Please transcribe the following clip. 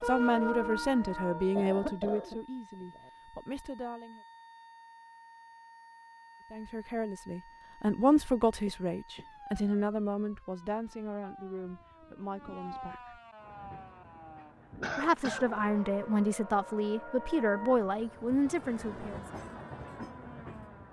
Some man would have resented her being able to do it so easily, but Mr. Darling thanked her carelessly, and once forgot his rage, and in another moment was dancing around the room with Michael on his back. Perhaps I should have ironed it, Wendy said thoughtfully, but Peter, boy-like, was indifferent to appearance.